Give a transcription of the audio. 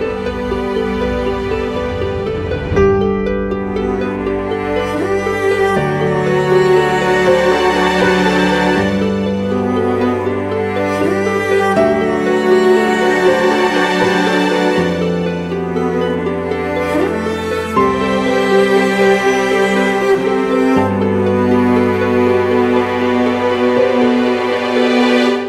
(no speech)